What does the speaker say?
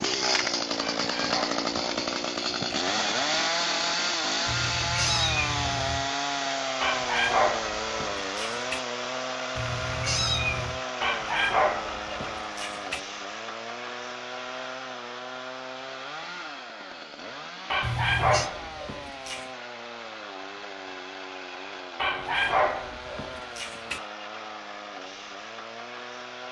(no speech)